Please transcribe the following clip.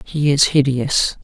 He is hideous.